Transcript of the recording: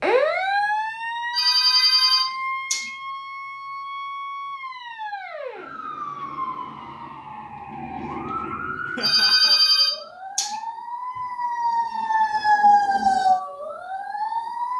(no speech)